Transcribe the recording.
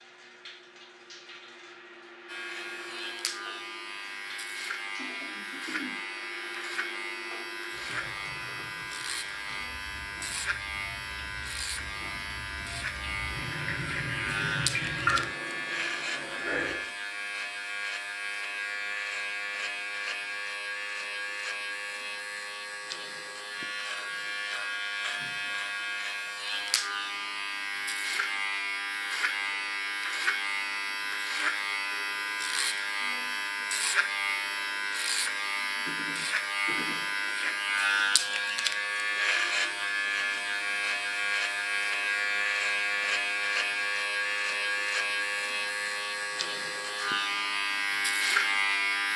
(no speech)